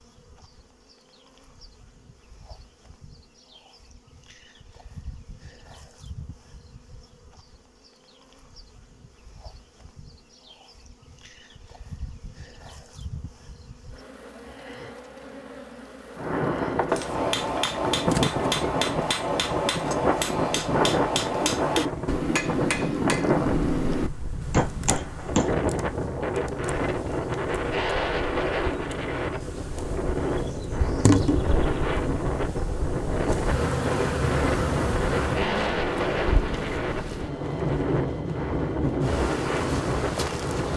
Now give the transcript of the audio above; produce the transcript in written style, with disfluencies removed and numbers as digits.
(no speech)